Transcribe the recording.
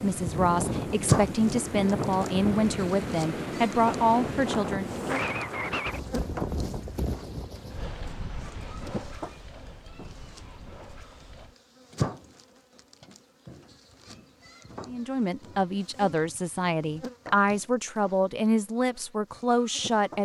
Mrs. Ross, expecting to spend the fall and winter with them, had brought all her children. The enjoyment of each other's society. Eyes were troubled and his lips were close shut